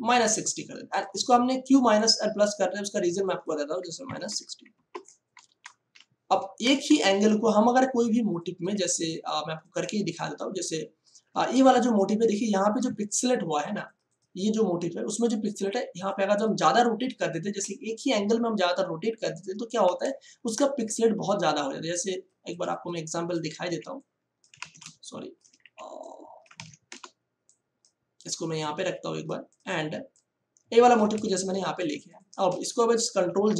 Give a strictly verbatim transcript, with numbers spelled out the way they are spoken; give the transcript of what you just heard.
Minus sixty कर देते हैं। इसको हमने क्यों माइनस और प्लस कर रहे हैं उसका रीजन मैं आपको बताता हूँ। जैसे माइनस सिक्सटी, अब एक ही एंगल को हम अगर कोई भी मोटिव में, जैसे आ, मैं आपको करके दिखा देता हूँ। जैसे आ, ये वाला जो मोटिव है, देखिए यहाँ पे जो पिक्सेलेट हुआ है ना, ये जो मोटिव है उसमें जो पिक्सेलेट है, यहाँ पे अगर जो हम ज्यादा रोटेट कर देते, जैसे एक ही एंगल में हम ज्यादा रोटेट कर देते तो क्या होता है, उसका पिक्सेलेट बहुत ज्यादा हो जाता है। जैसे एक बार आपको मैं एग्जांपल दिखाई देता हूँ, सॉरी इसको मैं यहाँ पे रखता हूँ एक बार, एंड ये वाला मोटिव को जैसे मैंने यहाँ पे लिखा है। अब इसको अब कंट्रोल